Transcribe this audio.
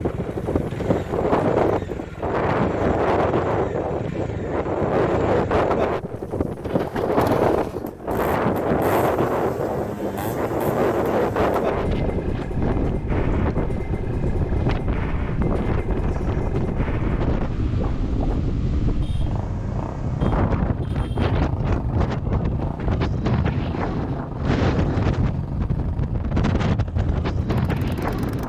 (no speech)